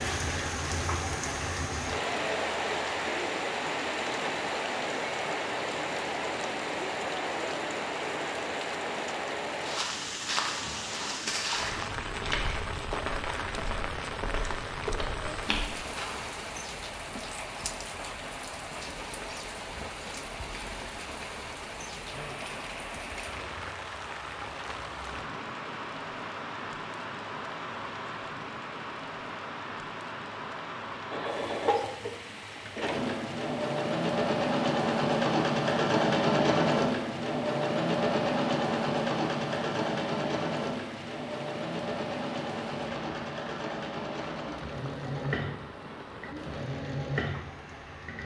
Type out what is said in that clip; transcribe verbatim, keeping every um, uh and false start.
(no speech)